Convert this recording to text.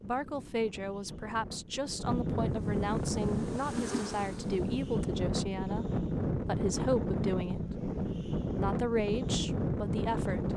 Barkilphedro was perhaps just on the point of renouncing not his desire to do evil to Josiana, but his hope of doing it. Not the rage, but the effort